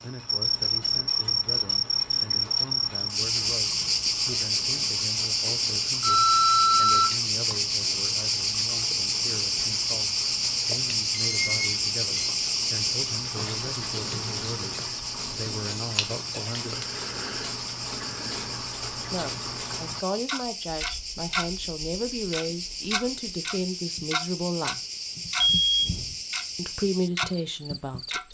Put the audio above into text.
Then it was that he sent to his brethren, and informed them where he was, who then came to him with all their kindred, and as many others as were either in want or in fear of King Saul, came and made a body together, and told him they were ready to obey his orders. They were in all about 400. Now, as God is my judge, my hand shall never be raised, even to defend this miserable life. And premeditation about it.